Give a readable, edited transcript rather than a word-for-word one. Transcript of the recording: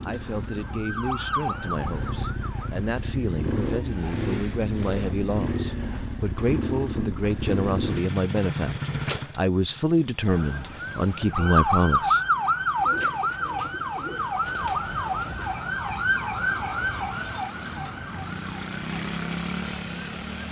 I felt that it gave new strength to my hopes, and that feeling prevented me from regretting my heavy loss. But grateful for the great generosity of my benefactor, I was fully determined on keeping my promise.